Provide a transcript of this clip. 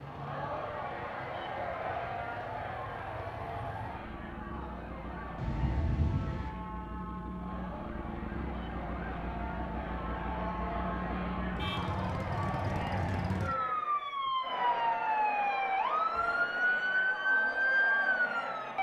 (no speech)